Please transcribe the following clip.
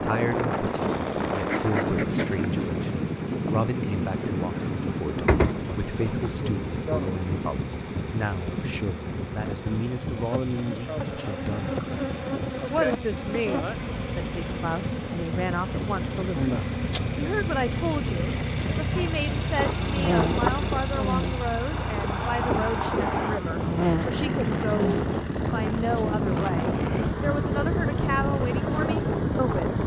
Tired and footsore, yet filled with a strange elation, Robin came back to Locksley before dawn, with faithful Stewart forlornly following. "Now, surely, that is the meanest of all the mean deeds which you have done," he cried. "What does this mean?" said Big Klaus, and he ran off at once to Littlemouse. "You heard what I told you, that the sea maiden said to me a mile farther along the road, and by the road she meant the river, for she could go by no other way, there was another herd of cattle waiting for me? Opened.